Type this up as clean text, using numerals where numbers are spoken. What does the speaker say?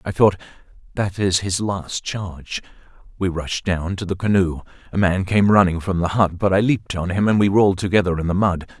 I thought, that is his last charge. We rushed down to the canoe. A man came running from the hut, but I leaped on him and we rolled together in the mud,